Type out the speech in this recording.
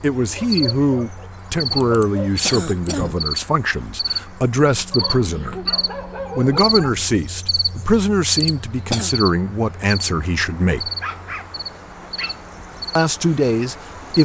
It was he who, temporarily usurping the governor's functions, addressed the prisoner. When the governor ceased, the prisoner seemed to be considering what answer he should make. Last 2 days,